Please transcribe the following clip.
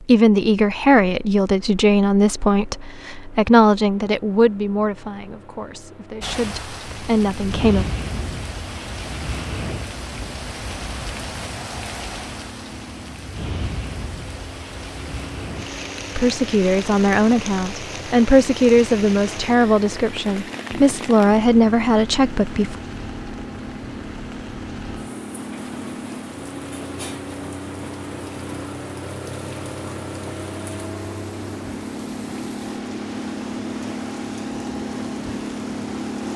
Even the eager Harriet yielded to Jane on this point, acknowledging that it would be mortifying, of course, if they should, and nothing came of it. Persecutors on their own account, and persecutors of the most terrible description. Miss Flora had never had a checkbook before.